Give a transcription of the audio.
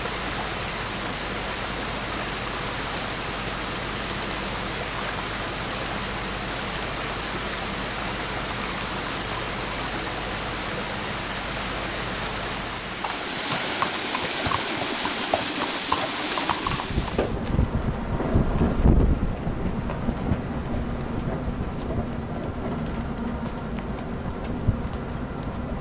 (no speech)